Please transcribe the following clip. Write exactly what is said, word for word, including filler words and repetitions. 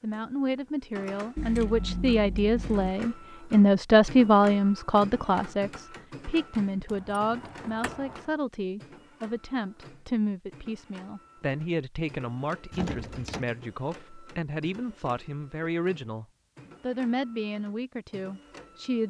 The mountain weight of material under which the ideas lay, in those dusty volumes called the classics, piqued him into a dogged, mouse-like subtlety of attempt to move it piecemeal. Then he had taken a marked interest in Smerdjakov, and had even thought him very original. Though there med be in a week or two, she had